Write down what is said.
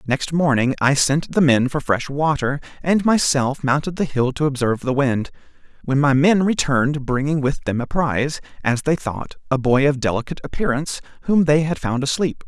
Next morning I sent the men for fresh water, and myself mounted the hill to observe the wind. When my men returned, bringing with them a prize, as they thought, a boy of delicate appearance, whom they had found asleep,